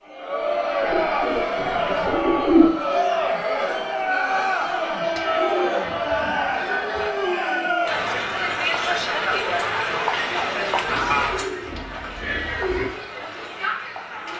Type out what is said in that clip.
(no speech)